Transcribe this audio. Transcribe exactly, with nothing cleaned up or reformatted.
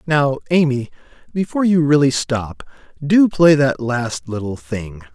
Now, Amy, before you really stop, do play that last little thing.